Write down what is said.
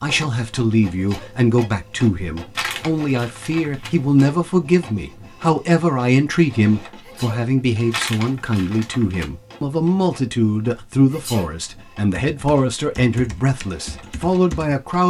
I shall have to leave you and go back to him. Only I fear he will never forgive me, however I entreat him, for having behaved so unkindly to him. Of a multitude through the forest, and the head forester entered breathless, followed by a crowd